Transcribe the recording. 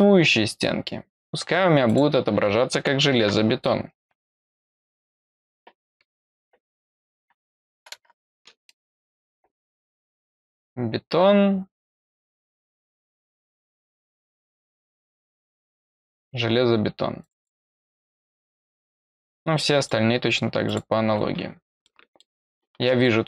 Существующие стенки. Пускай у меня будут отображаться как железобетон. Бетон. Железобетон. Ну, все остальные точно так же по аналогии. Я вижу